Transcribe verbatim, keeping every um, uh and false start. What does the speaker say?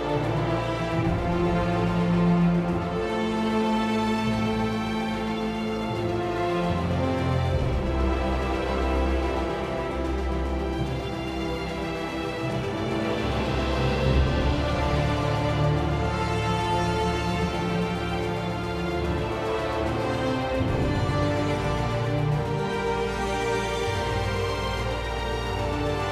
(no speech)